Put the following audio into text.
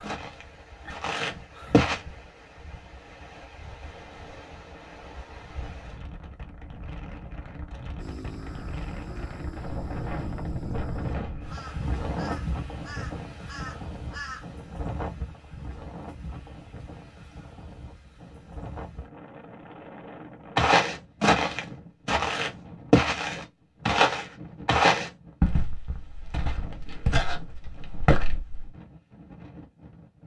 (no speech)